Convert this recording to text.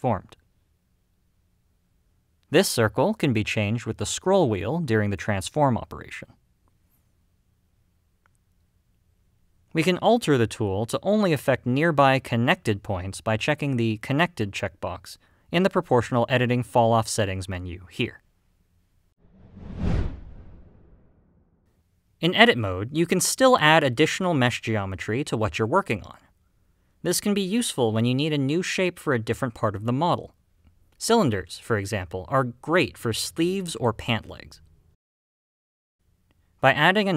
formed. This circle can be changed with the scroll wheel during the transform operation. We can alter the tool to only affect nearby connected points by checking the Connected checkbox in the Proportional Editing Fall-Off Settings menu here. In edit mode, you can still add additional mesh geometry to what you're working on. This can be useful when you need a new shape for a different part of the model. Cylinders, for example, are great for sleeves or pant legs. By adding a